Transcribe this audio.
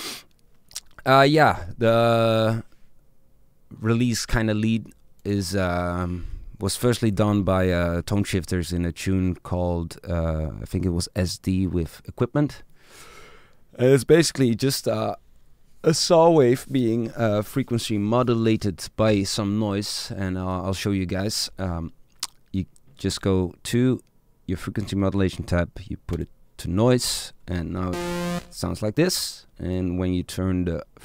Yeah, the release kind of lead is was firstly done by Tone Shifters in a tune called I think it was SD with Equipment. It's basically just a saw wave being frequency modulated by some noise, and I'll show you guys. You just go to your frequency modulation tab, you put it to noise, and now it sounds like this. And when you turn the